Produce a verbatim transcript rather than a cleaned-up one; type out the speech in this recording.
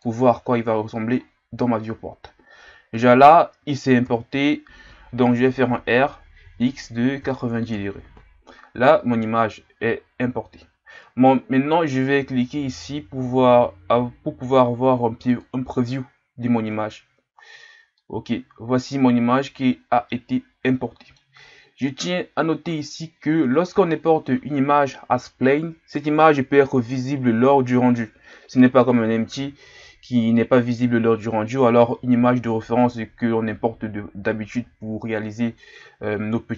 pour voir à quoi il va ressembler dans ma viewport. Déjà là, il s'est importé, donc je vais faire un R X de quatre-vingt-dix degrés. Là, mon image est importée. Bon, maintenant, je vais cliquer ici pour, voir, pour pouvoir voir un petit un preview de mon image. Ok, voici mon image qui a été importée. Je tiens à noter ici que lorsqu'on importe une image as plain, cette image peut être visible lors du rendu. Ce n'est pas comme un empty qui n'est pas visible lors du rendu, ou alors une image de référence que l'on importe d'habitude pour réaliser euh, nos petits